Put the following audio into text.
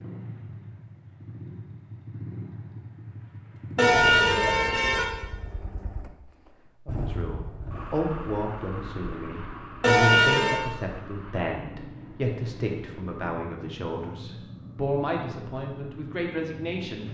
Through old warm-done scenery, there was a faintly perceptible bend, yet distinct from a bowing of the shoulders. Bore my disappointment with great resignation,